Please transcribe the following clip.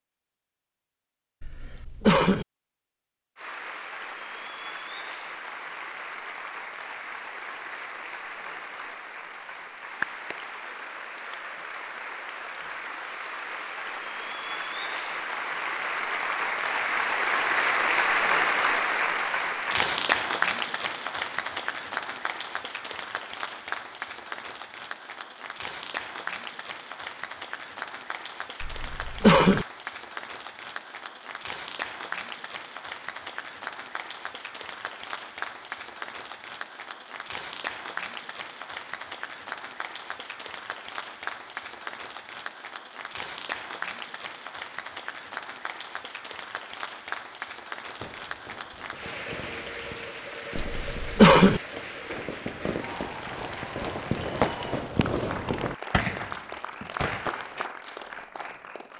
(no speech)